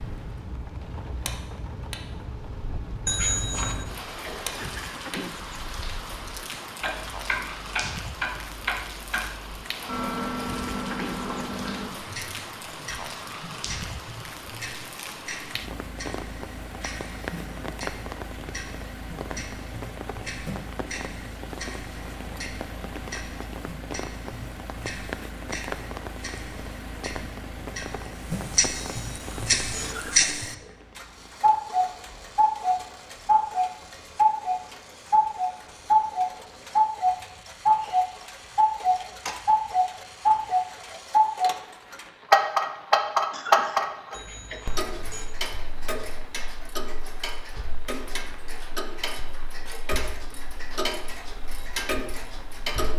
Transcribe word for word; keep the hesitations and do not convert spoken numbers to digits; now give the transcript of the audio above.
(no speech)